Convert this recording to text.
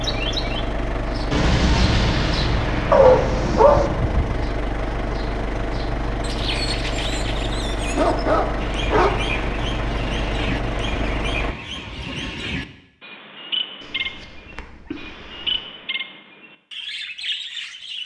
(no speech)